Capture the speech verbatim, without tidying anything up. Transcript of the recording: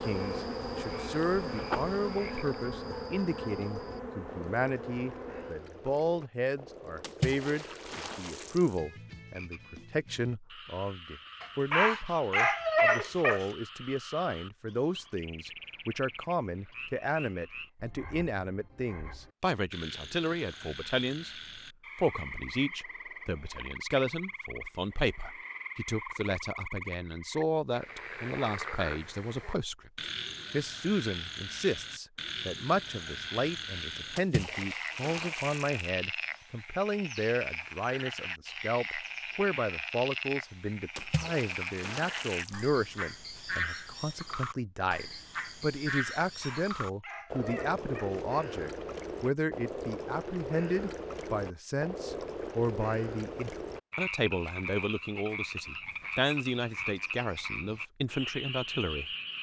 kings should serve the honorable purpose of indicating to humanity that bald heads are favored with the approval and the protection of death. For no power of the soul is to be assigned for those things which are common to animate and to inanimate things. Five regiments artillery at four battalions, four companies each, third battalion skeleton, fourth on paper. He took the letter up again and saw that on the last page there was a postscript. Miss Susan insists that much of this light and its attendant heat falls upon my head, compelling there a dryness of the scalp, whereby the follicles have been deprived of their natural nourishment and have consequently died. But it is accidental to the appetible object, whether it be apprehended by the sense or by the intellect. On a tableland overlooking all the city stands the United States garrison of infantry and artillery.